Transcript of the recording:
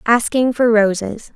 Asking for roses.